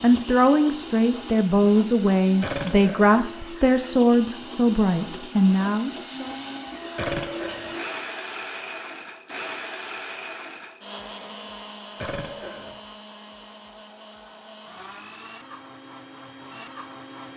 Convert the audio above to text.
and throwing straight their bows away, they grasped their swords so bright, and now